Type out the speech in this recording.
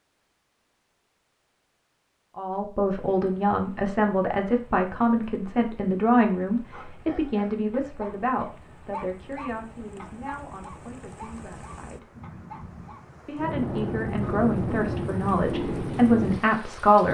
All, both old and young, assembled as if by common consent in the drawing-room, it began to be whispered about that their curiosity was now on the point of being gratified. She had an eager and growing thirst for knowledge, and was an apt scholar.